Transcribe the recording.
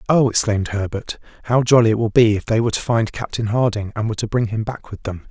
"Oh," exclaimed Herbert, "how jolly it will be if they were to find Captain Harding and were to bring him back with them."